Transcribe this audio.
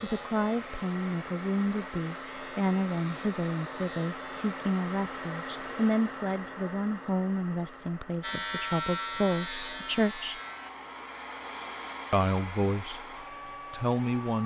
With a cry of pain like a wounded beast, Anna ran hither and thither, seeking a refuge, and then fled to the one home and resting place of the troubled soul, the church. Child voice, tell me one